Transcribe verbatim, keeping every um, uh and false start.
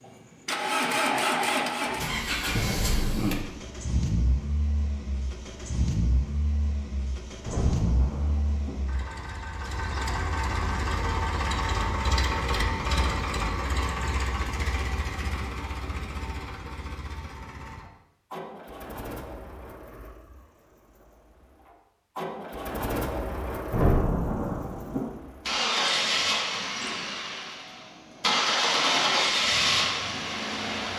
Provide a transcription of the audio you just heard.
(no speech)